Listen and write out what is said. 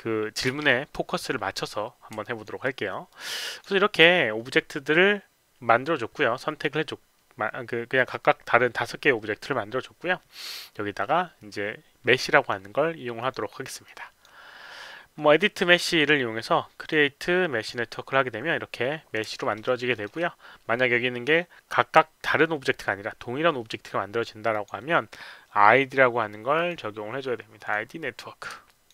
그 질문에 포커스를 맞춰서 한번 해보도록 할게요. 그래서 이렇게 오브젝트들을 만들어줬고요. 선택을 그냥 각각 다른 5개의 오브젝트를 만들어줬고요. 여기다가 이제 메시라고 하는 걸 이용하도록 하겠습니다. 뭐 에디트 메시를 이용해서 크리에이트 메시 네트워크를 하게 되면 이렇게 메시로 만들어지게 되고요. 만약 여기 있는 게 각각 다른 오브젝트가 아니라 동일한 오브젝트가 만들어진다라고 하면 id라고 하는 걸 적용을 해줘야 됩니다. id 네트워크.